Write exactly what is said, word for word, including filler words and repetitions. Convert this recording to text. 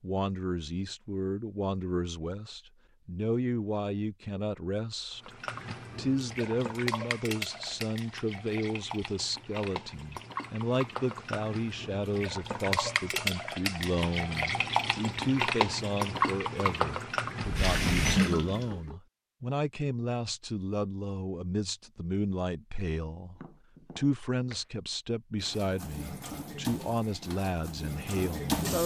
Wanderers eastward, wanderers west, know you why you cannot rest? 'Tis that every mother's son travails with a skeleton, and like the cloudy shadows across the country blown, we two face on forever, but not you two alone. When I came last to Ludlow amidst the moonlight pale, two friends kept step beside me, two honest lads in hail.